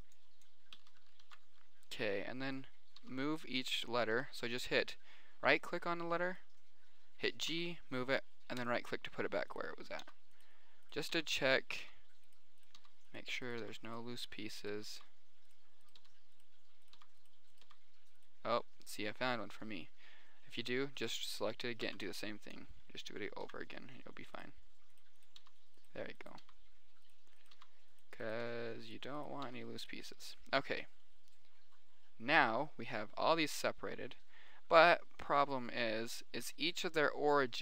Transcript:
Okay, and then move each letter. So just hit right click on the letter, hit G, move it, and then right click to put it back where it was at. Just to check, make sure there's no loose pieces. Oh, see, I found one for me. If you do, just select it again, do the same thing. Just do it over again, and you'll be fine. There you go. Because you don't want any loose pieces. Okay. Now we have all these separated, but problem is each of their origins